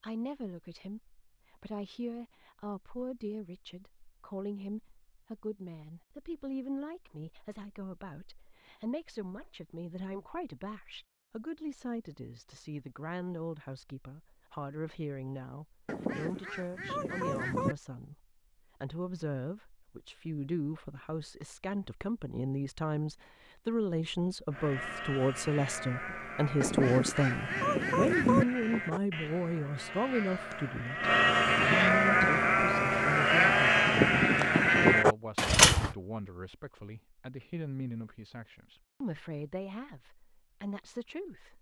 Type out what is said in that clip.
I never look at him, but I hear our poor dear Richard calling him a good man. The people even like me as I go about, and make so much of me that I am quite abashed. A goodly sight it is to see the grand old housekeeper, harder of hearing now, going to church on the arm of her son, and to observe, which few do, for the house is scant of company in these times, the relations of both towards Sir Leicester and his towards them. When you and my boy are strong enough to do it. Earl was to wonder respectfully at the hidden meaning of his actions. I'm afraid they have, and that's the truth.